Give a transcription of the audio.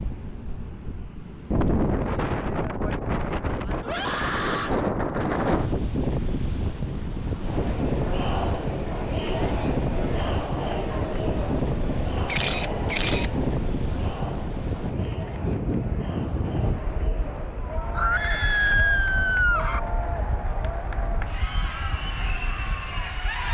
(no speech)